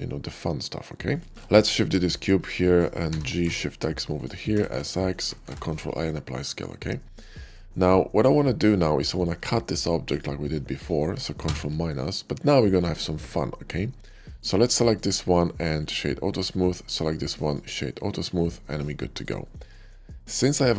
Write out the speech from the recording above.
you know, the fun stuff, okay? Let's shift this cube here and G, Shift X, move it here, SX, Control I and apply scale, okay? Now, what I want to do now is I want to cut this object like we did before, so Control minus, but now we're going to have some fun, okay? So let's select this one and shade auto smooth, select this one, shade auto smooth, and we're good to go. Since I have